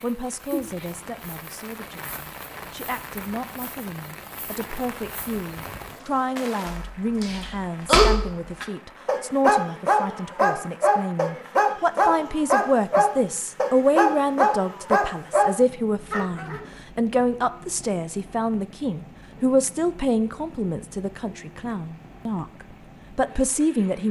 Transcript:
When Pascosa, their stepmother, saw the child, she acted not like a woman, but a perfect fury, crying aloud, wringing her hands, stamping with her feet, snorting like a frightened horse, and exclaiming, "What fine piece of work is this?" Away ran the dog to the palace as if he were flying, and going up the stairs he found the king, who was still paying compliments to the country clown. But perceiving that he